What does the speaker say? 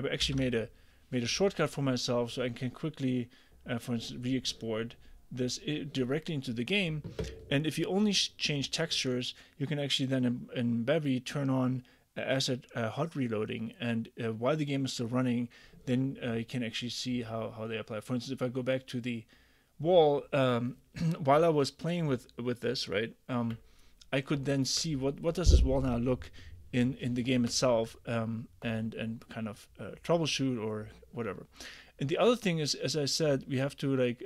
actually made a shortcut for myself so I can quickly, for instance, re-export this directly into the game. And if you only change textures, you can actually then in Bevy turn on asset hot reloading, and while the game is still running, then you can actually see how they apply. For instance, if I go back to the wall, while I was playing with this, right, I could then see what does this wall now look in the game itself, and kind of troubleshoot or whatever. And the other thing is, as I said, we have to like